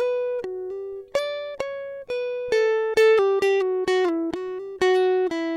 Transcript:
(no speech)